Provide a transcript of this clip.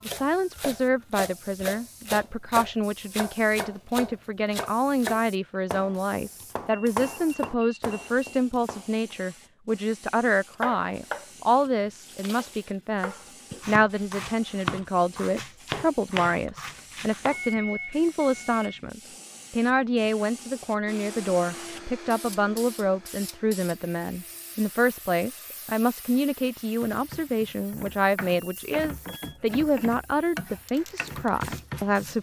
The silence preserved by the prisoner, that precaution which had been carried to the point of forgetting all anxiety for his own life, that resistance opposed to the first impulse of nature, which is to utter a cry, all this, it must be confessed, now that his attention had been called to it, troubled Marius, and affected him with painful astonishment. Thénardier went to the corner near the door, picked up a bundle of ropes, and threw them at the men. In the first place, I must communicate to you an observation which I have made, which is, that you have not uttered the faintest cry. That's